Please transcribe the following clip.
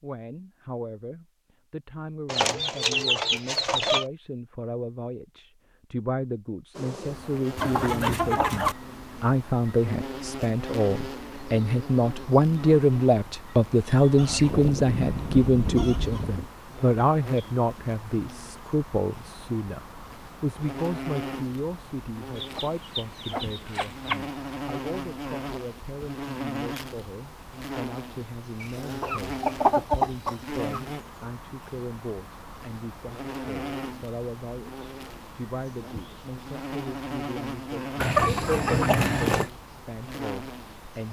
When, however, the time arrived that we were to make preparation for our voyage, to buy the goods necessary to the undertaking, I found they had spent all, and had not 1 dirham left of the 1,000 sequins I had given to each of them. But I had not had these scruples sooner. It was because my curiosity had quite got the better of me. I ordered proper apparel to be made for her, and after having married her, according to form, I took her on board, and we started her for our voyage, to buy the goods necessary to the undertaking. Spent all, and